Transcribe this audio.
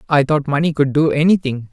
I thought money could do anything.